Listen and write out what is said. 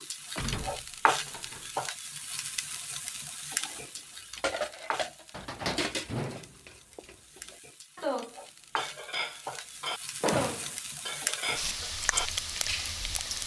(no speech)